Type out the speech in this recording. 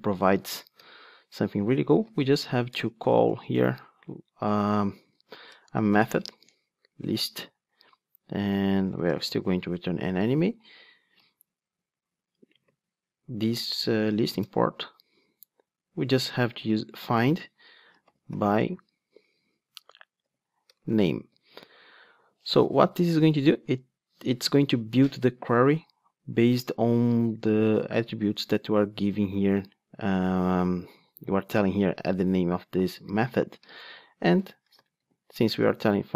provides something really cool. We just have to call here a method list, and we are still going to return an enemy. This list import, we just have to use find by name. So what this is going to do, it's going to build the query based on the attributes that you are giving here. You are telling here at the name of this method, and since we are telling